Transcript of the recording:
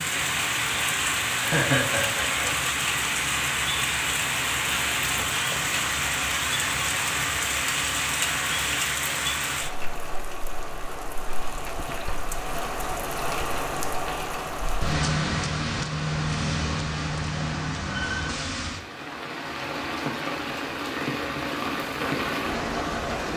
(no speech)